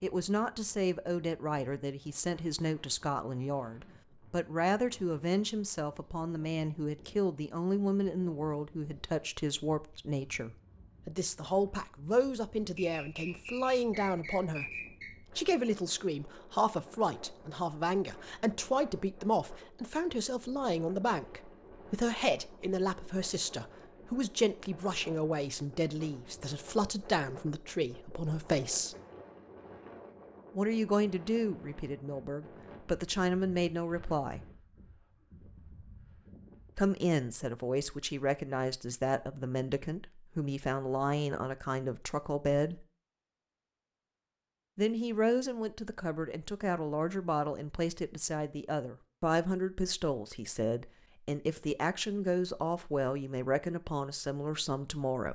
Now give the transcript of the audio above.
It was not to save Odette Rider that he sent his note to Scotland Yard, but rather to avenge himself upon the man who had killed the only woman in the world who had touched his warped nature. At this, the whole pack rose up into the air and came flying down upon her. She gave a little scream, half of fright and half of anger, and tried to beat them off, and found herself lying on the bank, with her head in the lap of her sister, who was gently brushing away some dead leaves that had fluttered down from the tree upon her face. "What are you going to do?" repeated Milburgh, but the Chinaman made no reply. "Come in," said a voice which he recognized as that of the mendicant, whom he found lying on a kind of truckle bed. Then he rose and went to the cupboard and took out a larger bottle and placed it beside the other. 500 pistoles, he said, and if the action goes off well, you may reckon upon a similar sum tomorrow.